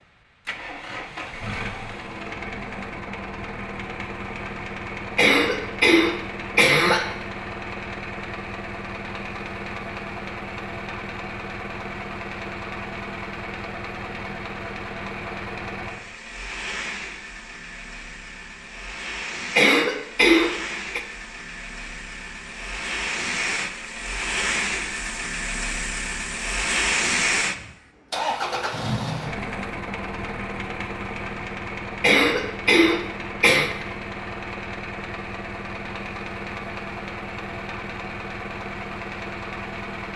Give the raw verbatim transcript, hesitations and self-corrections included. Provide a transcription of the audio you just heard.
(no speech)